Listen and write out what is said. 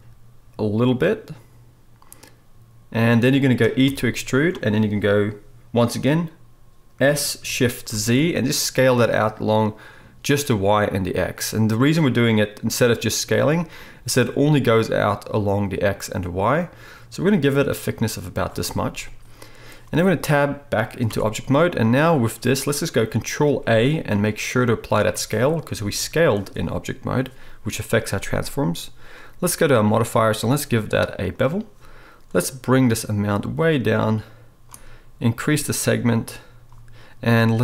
a little bit. And then you're going to go E to extrude, and then you can go once again S, Shift Z, and just scale that out along just the Y and the X. And the reason we're doing it instead of just scaling is that it only goes out along the X and the Y. So we're going to give it a thickness of about this much. And then we're going to tab back into object mode. And now with this, let's just go Control A and make sure to apply that scale, because we scaled in object mode, which affects our transforms. Let's go to our modifiers and let's give that a bevel. Let's bring this amount way down, increase the segment, and